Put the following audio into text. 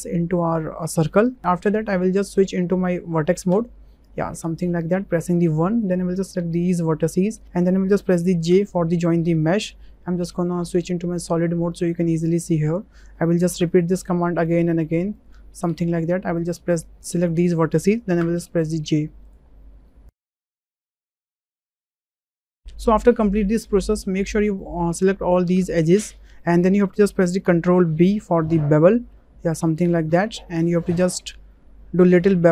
into our circle. After that I will just switch into my vertex mode. Yeah, something like that, pressing the 1. Then I will just select these vertices and then I will just press the J for the join the mesh. I'm just gonna switch into my solid mode so you can easily see here. I will just repeat this command again and again, something like that. I will just select these vertices, then I will just press the J. So after complete this process, make sure you select all these edges and then you have to just press the Ctrl B for the bevel. Yeah, something like that, and you have to just do little bevel